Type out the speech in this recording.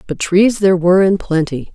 but trees there were in plenty.